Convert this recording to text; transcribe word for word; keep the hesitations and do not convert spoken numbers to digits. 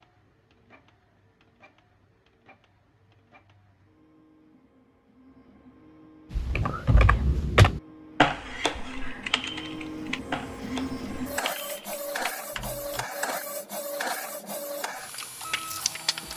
(no speech)